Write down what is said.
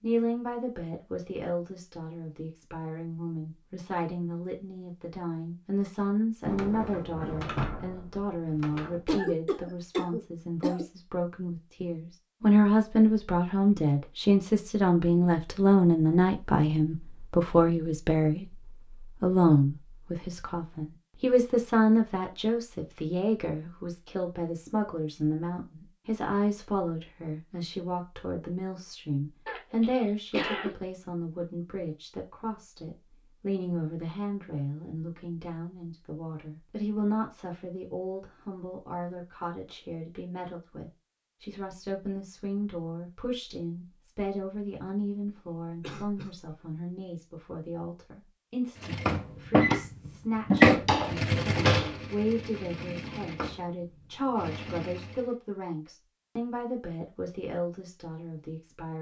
Kneeling by the bed was the eldest daughter of the expiring woman, reciting the Litany of the Dying, and the sons and another daughter and a daughter in law repeated the responses in voices broken with tears. When her husband was brought home dead, she insisted on being left alone in the night by him before he was buried, alone with his coffin. He was the son of that Joseph the Jaeger who was killed by the smugglers in the mountains. His eyes followed her as she walked toward the mill stream, and there she took her place on the wooden bridge that crossed it, leaning over the handrail and looking down into the water. But he will not suffer the old, humble Arler cottage here to be meddled with. She thrust open the swing door, pushed in, sped over the uneven floor, and flung herself on her knees before the altar. Instantly, Fritz snatched it from his hand, waved it over his head, shouted, "Charge, brothers, fill up the ranks!" Sitting by the bed was the eldest daughter of the expired